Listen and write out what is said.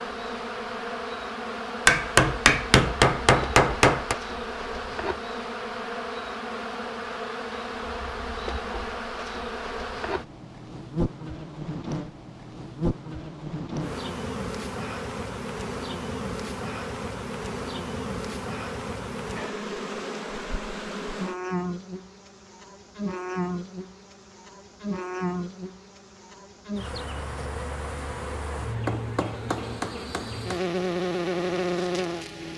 (no speech)